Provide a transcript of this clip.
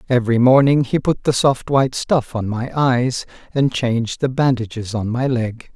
Every morning he put the soft white stuff on my eyes and changed the bandages on my leg.